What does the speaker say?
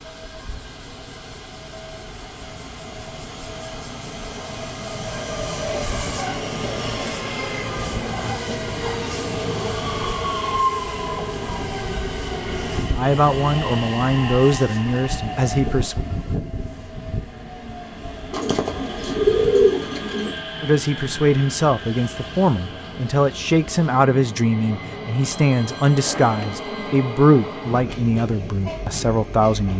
Lie about one or malign those that are nearest him, as he or does he persuade himself against the former until it shakes him out of his dreaming, and he stands undisguised, a brute like any other brute, several thousand